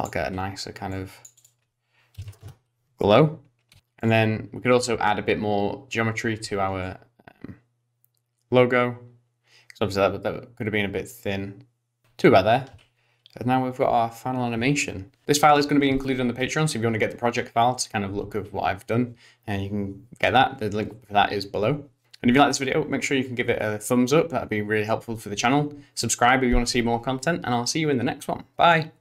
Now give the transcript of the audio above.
I'll get a nicer kind of glow. And then we could also add a bit more geometry to our logo. Because obviously that could have been a bit thin. To about there. And now we've got our final animation. This file is going to be included on the Patreon, so if you want to get the project file to kind of look at what I've done, and you can get that. The link for that is below. And if you like this video, make sure you can give it a thumbs up. That'd be really helpful for the channel. Subscribe if you want to see more content, and I'll see you in the next one. Bye.